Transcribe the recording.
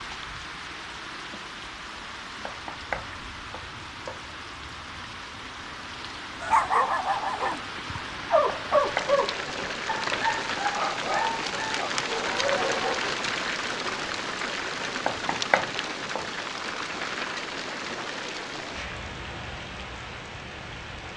(no speech)